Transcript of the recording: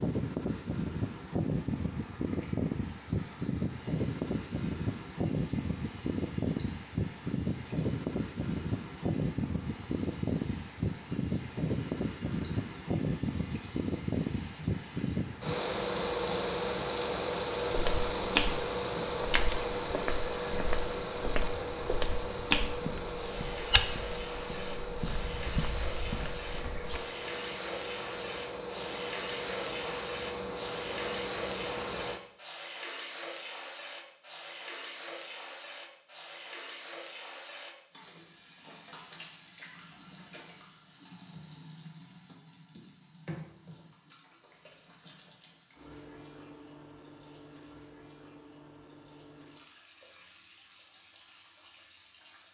(no speech)